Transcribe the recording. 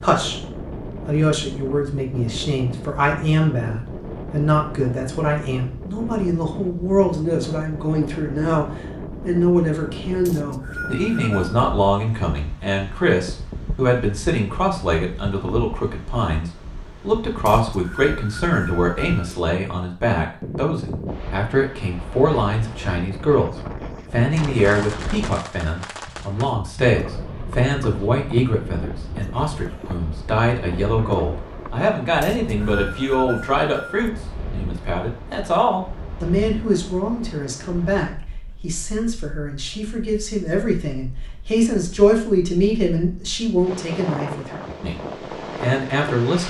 Hush! Alyosha, your words make me ashamed, for I am bad and not good. That's what I am. Nobody in the whole world knows what I'm going through now, and no one ever can know. The evening was not long in coming, and Chris, who had been sitting cross-legged under the little crooked pines, looked across with great concern to where Amos lay on his back, dozing. After it came 4 lines of Chinese girls, fanning the air with peacock fans on long stays. Fans of white egret feathers and ostrich plumes dyed a yellow gold. I haven't got anything but a few old dried-up fruits, Amos pouted. That's all. The man who has wronged her has come back. He sends for her, and she forgives him everything, and hastens joyfully to meet him, and she won't take a knife with her. And after listening